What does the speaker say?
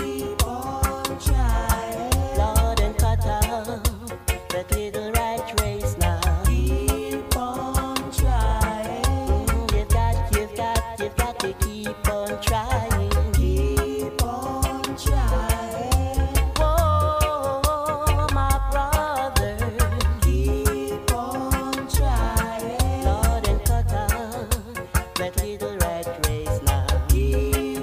(no speech)